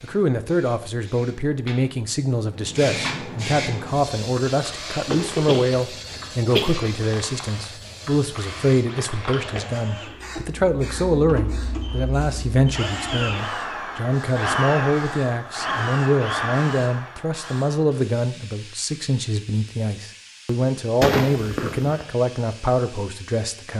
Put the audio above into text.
The crew in the third officer's boat appeared to be making signals of distress, and Captain Coffin ordered us to cut loose from our whale and go quickly to their assistance. Willis was afraid that this would burst his gun, but the trout looked so alluring that at last he ventured the experiment. John cut a small hole with the axe, and then Willis, lying down, thrust the muzzle of the gun about 6 inches beneath the ice. We went to all the neighbors, but could not collect enough powder post to dress the cut.